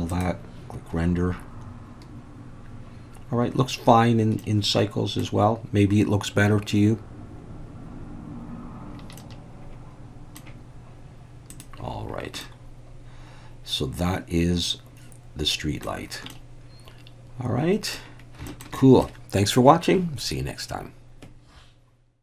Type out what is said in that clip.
that, click render. All right, looks fine in Cycles as well. Maybe it looks better to you. All right, so that is the street light. All right, cool. Thanks for watching. See you next time.